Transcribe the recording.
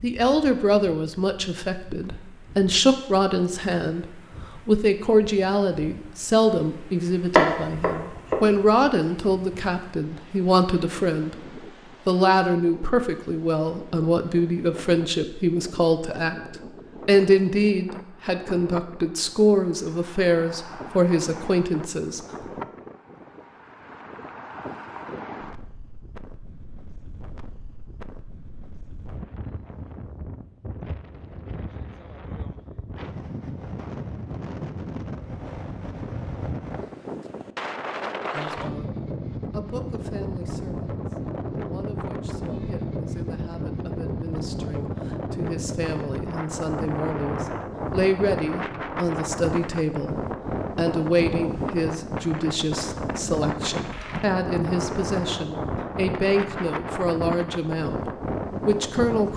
The elder brother was much affected and shook Rawdon's hand with a cordiality seldom exhibited by him. When Rawdon told the captain he wanted a friend, the latter knew perfectly well on what duty of friendship he was called to act, and indeed had conducted scores of affairs for his acquaintances. A book of family sermons, one of which saw him was in the habit of administering to his family on Sunday mornings, lay ready on the study table and awaiting his judicious selection. He had in his possession a banknote for a large amount, which Colonel